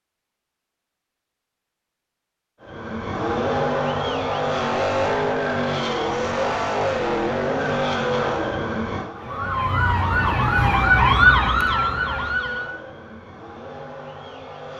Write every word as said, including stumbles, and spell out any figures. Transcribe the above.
(no speech)